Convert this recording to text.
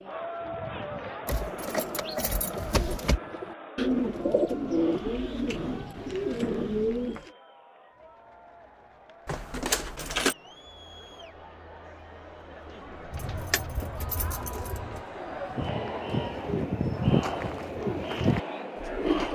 (no speech)